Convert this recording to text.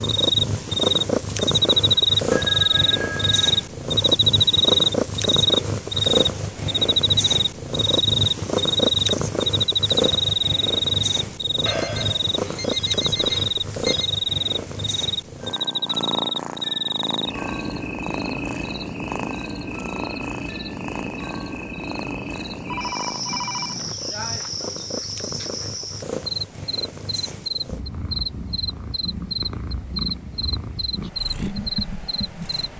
(no speech)